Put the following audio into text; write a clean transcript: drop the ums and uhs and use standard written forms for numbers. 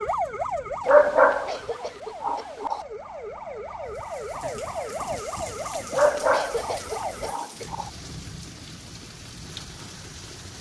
(no speech)